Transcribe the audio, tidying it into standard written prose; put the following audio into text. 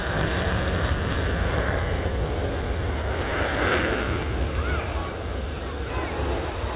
(no speech)